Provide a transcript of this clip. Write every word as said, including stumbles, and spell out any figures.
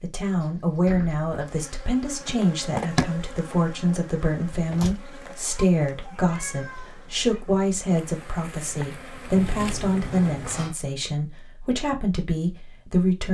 The town, aware now of the stupendous change that had come to the fortunes of the Burton family, stared, gossiped, shook wise heads of prophecy, then passed on to the next sensation, which happened to be the return